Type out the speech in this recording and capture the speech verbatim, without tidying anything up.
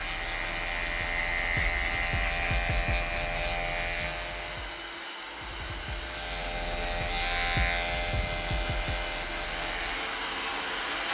(no speech)